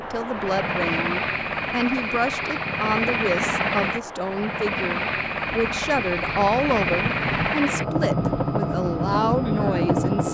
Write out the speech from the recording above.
till the blood ran, and he brushed it on the wrists of the stone figure, which shuddered all over and split with a loud noise and